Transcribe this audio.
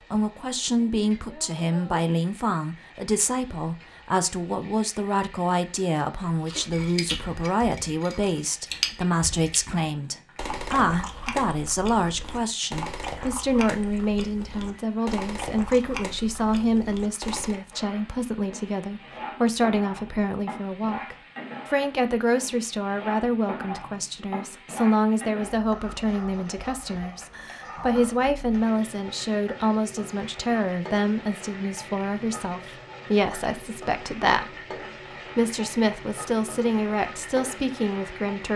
On a question being put to him by Lin Fang, a disciple, as to what was the radical idea upon which the rules of propriety were based, the master exclaimed, "Ah, that is a large question." Mr. Norton remained in town several days, and frequently she saw him and Mr. Smith chatting pleasantly together, or starting off apparently for a walk. Frank at the grocery store rather welcomed questioners, so long as there was the hope of turning them into customers. But his wife and Millicent showed almost as much terror of them as did Miss Flora herself. "Yes, I suspected that." Mr. Smith was still sitting erect, still speaking with grim